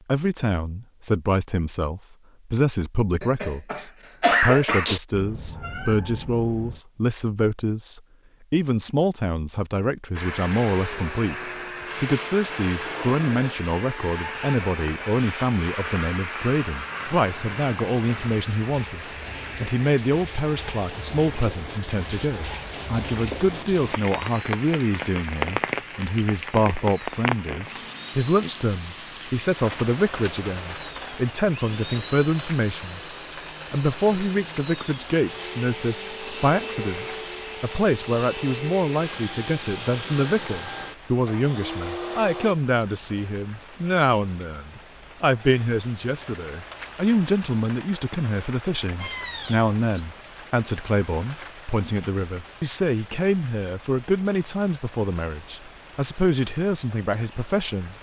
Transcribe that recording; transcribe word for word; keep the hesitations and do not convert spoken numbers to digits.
Every town, said Bryce to himself, possesses public records, parish registers, burgess rolls, lists of voters. Even small towns have directories which are more or less complete. He could search these for any mention or record of anybody or any family of the name of Braden. Bryce had now got all the information he wanted, and he made the old parish clerk a small present and turned to go. I'd give a good deal to know what Harker really is doing here, and who his Barthorpe friend is. His lunch done, he set off for the vicarage again, intent on getting further information, and before he reached the vicarage gates noticed, by accident, a place whereat he was more likely to get it than from the vicar, who was a youngish man. I come down to see him, now and then. I've been here since yesterday. A young gentleman that used to come here for the fishing. Now and then, answered Claiborne, pointing at the river. You say he came here for a good many times before the marriage. I suppose you'd hear something about his profession.